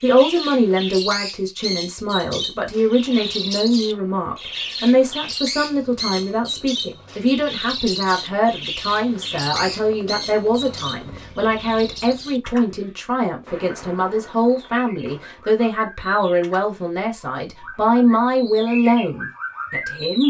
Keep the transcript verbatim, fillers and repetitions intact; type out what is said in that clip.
The older moneylender wagged his chin and smiled, but he originated no new remark, and they sat for some little time without speaking. "If you don't happen to have heard of the time, sir, I tell you that there was a time when I carried every point in triumph against her mother's whole family, though they had power and wealth on their side, by my will alone." "Let him